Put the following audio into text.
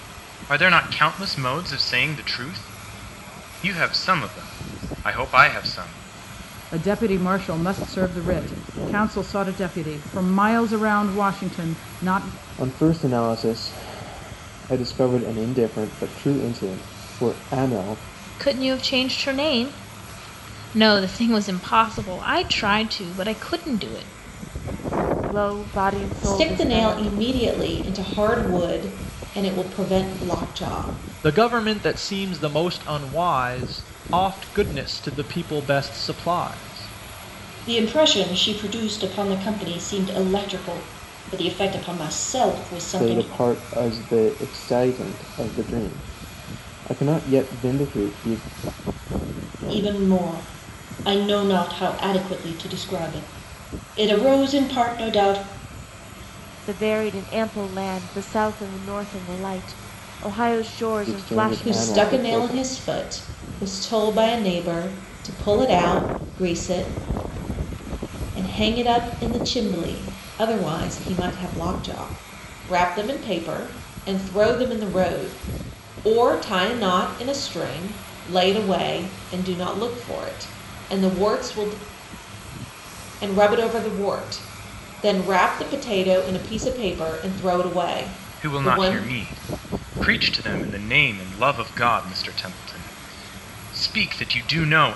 Are there not countless modes of saying the truth? You have some of them. I hope I have some. A deputy marshal must serve the writ. Council sought a deputy from miles around Washington, not... On first analysis, I discovered an indifferent but true incident where Amel... Couldn't you have changed her name? No, the thing was impossible. I tried to, but I couldn't do it. Low body and soul. Stick the nail immediately into hard wood, and it will prevent lockjaw. The government that seems the most unwise, oft goodness to the people best supplies. The impression she produced upon the company seemed electrical, but the effect upon myself was something... Played a part as the excitant of the dream. I cannot yet vindicate the... Even more. I know not how adequately to describe it. It arose in part, no doubt. The varied and ample land, the south and the north and the light, Ohio's shores and flashing... Who stuck a nail in his foot, was told by a neighbor to pull it out, grease it, and hang it up in the chimney. Otherwise, he might have lockjaw. Wrap them in paper and throw them in the road, or tie a knot in a string, lay it away, and do not look for it. And the warts will... and rub it over the wart. Then wrap the potato in a piece of paper and throw it away. Who will not hear me? Preach to them in the name and love of God, Mr. Templeton. Speak that you do know